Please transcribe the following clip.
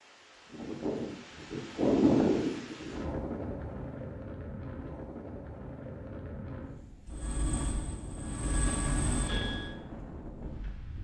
(no speech)